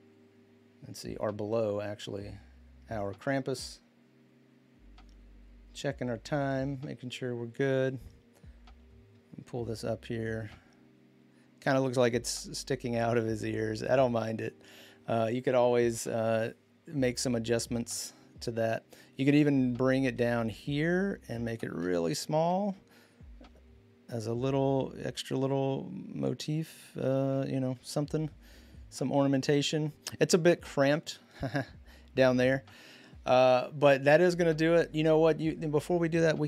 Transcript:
Let's see, or below actually, our Krampus. Checking our time, making sure we're good. Pull this up here. Kind of looks like it's sticking out of his ears. I don't mind it. You could always make some adjustments to that. You could even bring it down here and make it really small as a little extra little motif, you know, something, some ornamentation. It's a bit cramped down there, but that is going to do it. You know what? Before we do that,